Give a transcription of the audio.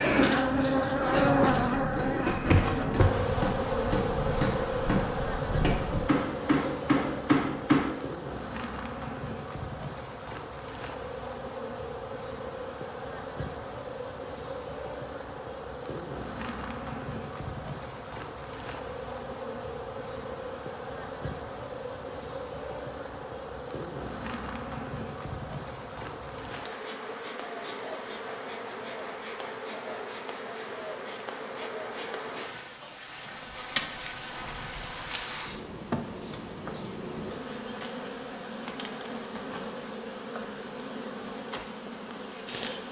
(no speech)